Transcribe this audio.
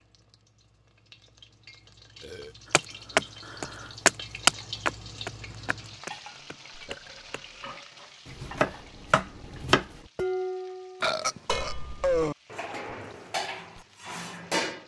(no speech)